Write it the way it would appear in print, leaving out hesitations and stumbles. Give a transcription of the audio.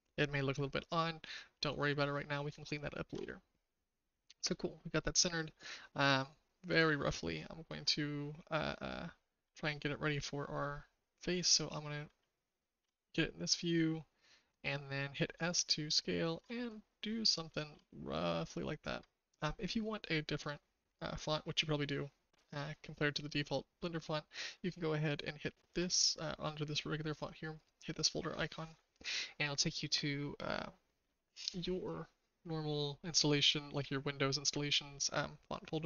It may look a little bit odd. Don't worry about it right now. We can clean that up later. So cool. We got that centered very roughly. I'm going to try and get it ready for our face. So I'm going to get it in this view and then hit S to scale and do something roughly like that. If you want a different font, which you probably do, compared to the default Blender font, you can go ahead and hit this under this regular font here, hit this folder icon, and it'll take you to your normal installation, like your Windows installations font folder.